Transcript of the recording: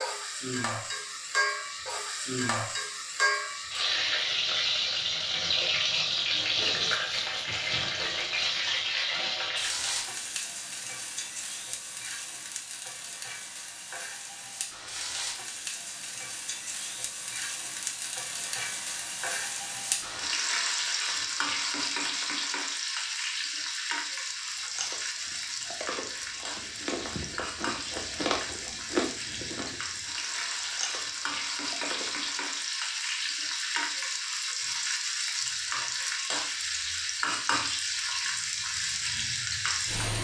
(no speech)